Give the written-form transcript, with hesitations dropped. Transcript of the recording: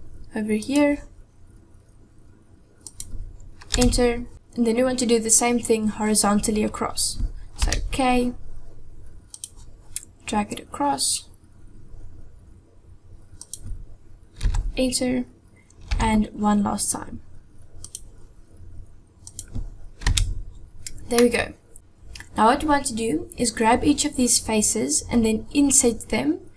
over here, enter, and then we want to do the same thing horizontally across. So K, drag it across, enter, and one last time. There we go. Now what we want to do is grab each of these faces and then inset them